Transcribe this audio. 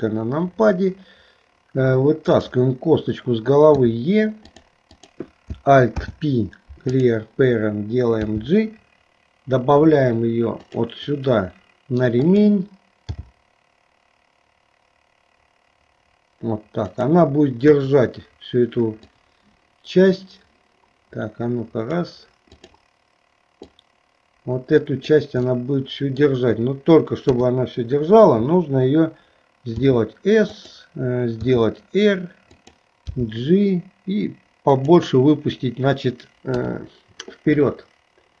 на нампаде. Вытаскиваем косточку с головы E. Alt-P. Clear Parent. Делаем G. Добавляем ее вот сюда на ремень. Вот так. Она будет держать всю эту часть. Так, а ну-ка раз. Вот эту часть она будет всю держать. Но только чтобы она все держала, нужно ее сделать S, сделать R, G и побольше выпустить, значит, вперед.